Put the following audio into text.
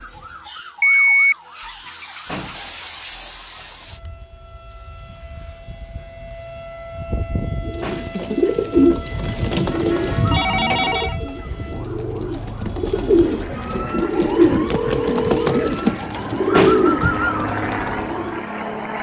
(no speech)